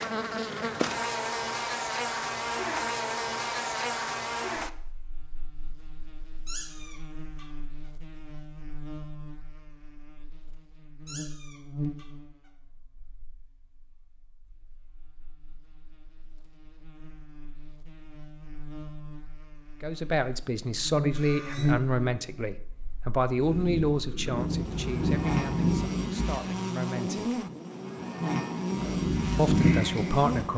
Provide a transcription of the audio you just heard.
Goes about its business solidly and unromantically, and by the ordinary laws of chance it achieves every now and then something startling and romantic. Often does your partner